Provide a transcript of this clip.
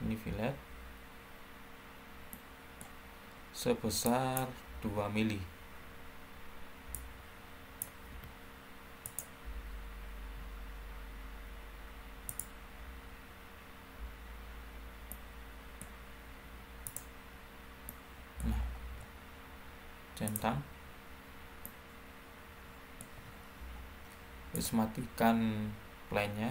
Ini fillet sebesar 2 mili. Nah, centang. Terus matikan plane-nya.